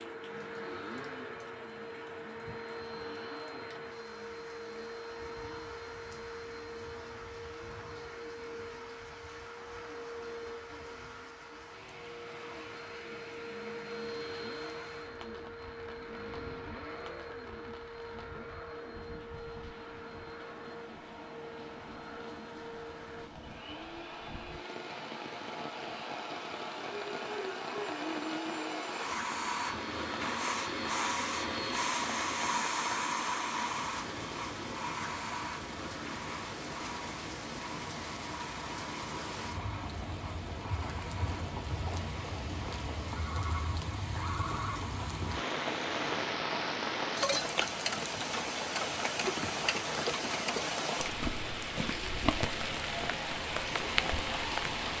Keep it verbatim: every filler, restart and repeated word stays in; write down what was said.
(no speech)